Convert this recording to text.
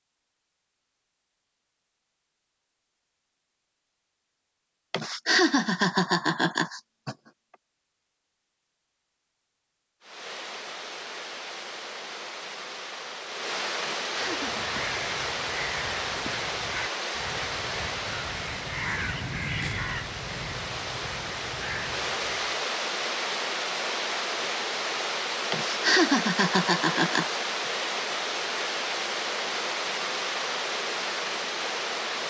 (no speech)